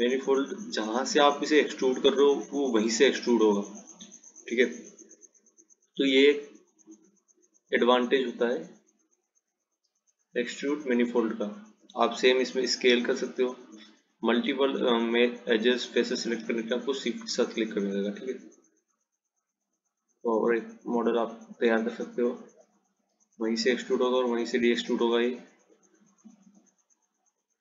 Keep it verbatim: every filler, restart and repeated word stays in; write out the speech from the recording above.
Manifold जहाँ से आप इसे एक्सट्रूड कर रहे हो वो वहीं से एक्सट्रूड होगा, ठीक है। तो ये एडवांटेज होता है एक्सट्रूड मैनीफोल्ड का। आप सेम इसमें स्केल कर सकते हो, मल्टीपल में एजेस फेसेस सेलेक्ट करने के आपको शिफ्ट के साथ क्लिक करना रहेगा, ठीक है। और एक मॉडल आप तैयार कर सकते हो, वहीं से एक्सट्रूड होगा और वहीं से डी एक्सट्रूड होगा ये।